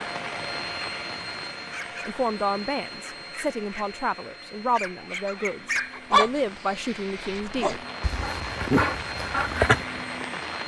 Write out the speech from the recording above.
and formed armed bands, setting upon travelers and robbing them of their goods, and they lived by shooting the king's deer.